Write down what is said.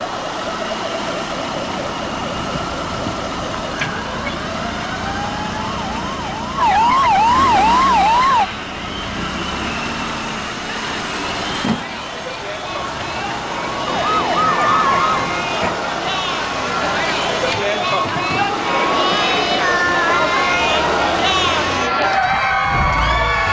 (no speech)